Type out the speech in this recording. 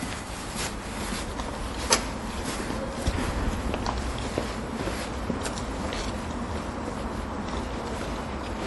(no speech)